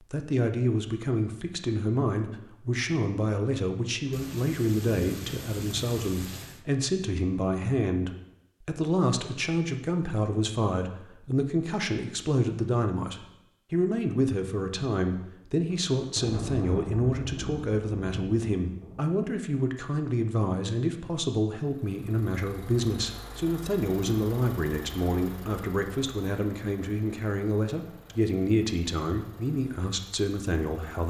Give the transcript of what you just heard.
That the idea was becoming fixed in her mind was shown by a letter which she wrote later in the day to Adam Sultan and sent to him by hand. At the last, a charge of gunpowder was fired, and the concussion exploded the dynamite. He remained with her for a time. Then he sought Sir Nathaniel in order to talk over the matter with him. "I wonder if you would kindly advise and, if possible, help me in a matter of business." Sir Nathaniel was in the library next morning after breakfast when Adam came to him carrying a letter. Getting near tea time, Mimi asked Sir Nathaniel how